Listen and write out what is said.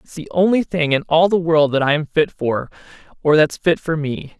It's the only thing in all the world that I am fit for, or that's fit for me.